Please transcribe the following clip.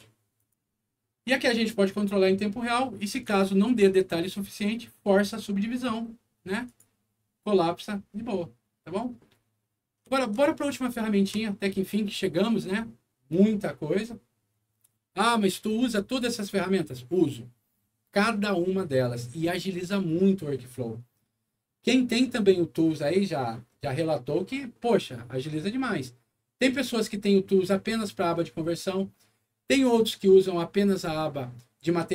E aqui a gente pode controlar em tempo real, e se caso não dê detalhe suficiente, força a subdivisão, né? Colapsa de boa, tá bom? Agora, bora para a última ferramentinha, até que enfim que chegamos, né? Muita coisa. Ah, mas tu usa todas essas ferramentas? Uso. Cada uma delas. E agiliza muito o workflow. Quem tem também o Tools aí já relatou que, poxa, agiliza demais. Tem pessoas que têm o Tools apenas para a aba de conversão. Tem outros que usam apenas a aba de material